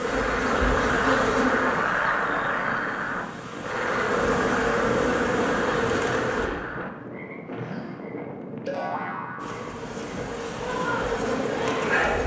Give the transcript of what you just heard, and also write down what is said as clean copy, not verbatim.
(no speech)